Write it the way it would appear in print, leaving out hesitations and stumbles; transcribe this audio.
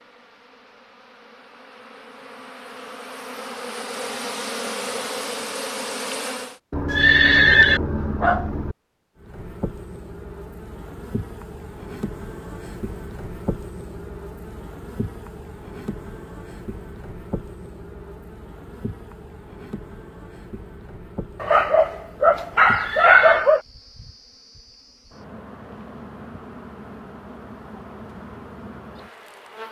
(no speech)